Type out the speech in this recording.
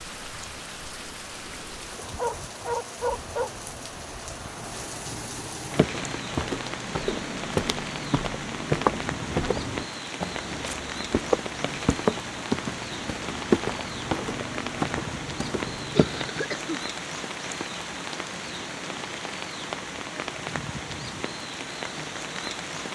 (no speech)